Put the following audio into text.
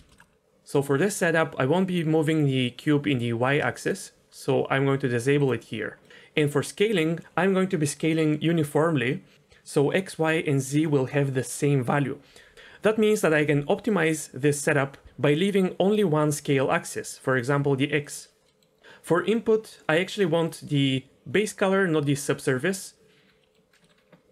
So for this setup, I won't be moving the cube in the y-axis, so I'm going to disable it here. And for scaling, I'm going to be scaling uniformly, so x, y, and z will have the same value. That means that I can optimize this setup by leaving only one scale axis, for example, the x. For input, I actually want the base color, not the subsurface.